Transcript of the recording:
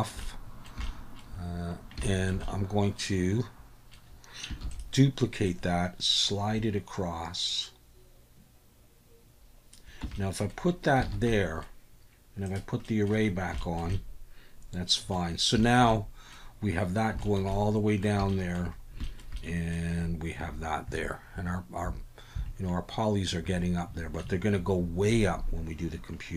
and I'm going to duplicate that, slide it across. Now if I put that there, and if I put the array back on, that's fine. So now we have that going all the way down there, and we have that there, and our polys are getting up there, but they're going to go way up when we do the compute.